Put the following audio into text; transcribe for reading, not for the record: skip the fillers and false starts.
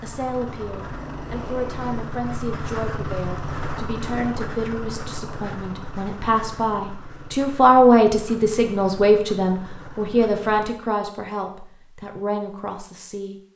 A sail appeared, and for a time a frenzy of joy prevailed, to be turned to bitterest disappointment when it passed by, too far away to see the signals waved to them or hear the frantic cries for help that rang across the sea.